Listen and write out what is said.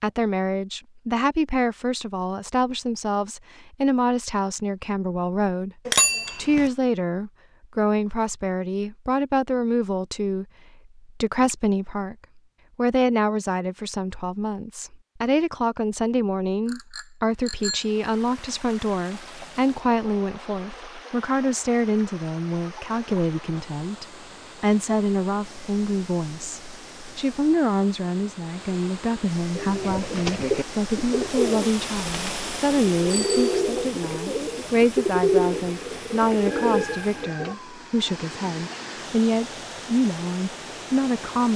At their marriage, the happy pair first of all established themselves in a modest house near Camberwell Road. 2 years later, growing prosperity brought about the removal to De Crespigny Park, where they had now resided for some 12 months. At 8 o'clock on Sunday morning, Arthur Peachey unlocked his front door and quietly went forth. Ricardo stared into them with calculated contempt and said in a rough, angry voice. She flung her arms around his neck and looked up at him, half laughing, like a beautiful, loving child. Suddenly, Fuchs looked at Matt, raised his eyebrows, and nodded across to Victor, who shook his head. And yet, you know, I'm not a common